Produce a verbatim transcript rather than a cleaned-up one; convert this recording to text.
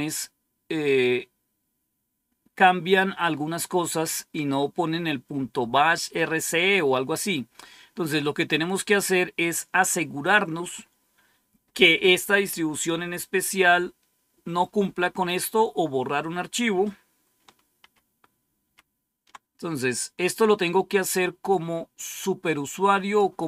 eh, cambian algunas cosas y no ponen el punto bash rc o algo así. Entonces lo que tenemos que hacer es asegurarnos que esta distribución en especial no cumpla con esto o borrar un archivo. Entonces esto lo tengo que hacer como superusuario o como